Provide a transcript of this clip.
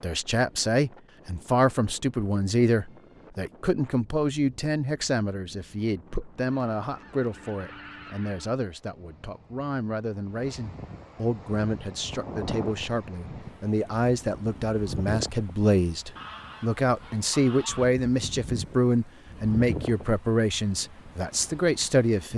There's chaps, eh? And far from stupid ones either, that couldn't compose you 10 hexameters if you'd put them on a hot griddle for it. And there's others that would talk rhyme rather than raisin. Old Grammont had struck the table sharply, and the eyes that looked out of his mask had blazed. Look out and see which way the mischief is brewing, and make your preparations. That's the great study of